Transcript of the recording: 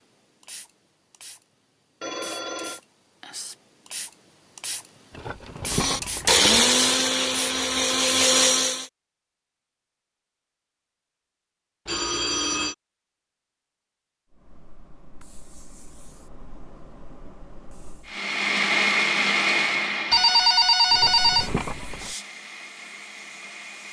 (no speech)